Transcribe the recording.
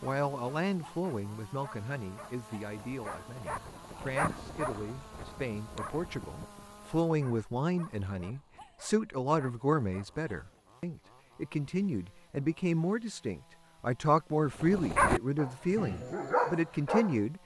While a land flowing with milk and honey is the ideal of many, France, Italy, Spain, or Portugal, flowing with wine and honey, suit a lot of gourmets better. It continued and became more distinct. I talked more freely to get rid of the feeling, but it continued